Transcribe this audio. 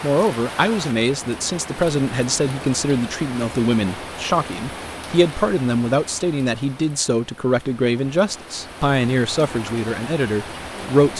Moreover, I was amazed that since the president had said he considered the treatment of the women shocking, he had pardoned them without stating that he did so to correct a grave injustice. Pioneer suffrage leader and editor wrote